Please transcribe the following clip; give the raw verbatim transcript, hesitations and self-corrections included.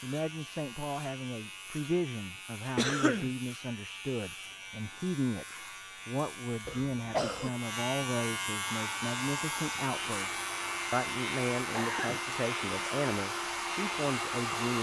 Imagine Saint Paul having a prevision of how he would be misunderstood and heeding it. What would then have become of all those his most magnificent outbursts? Frightened man in the consultation of animals, he forms a genius.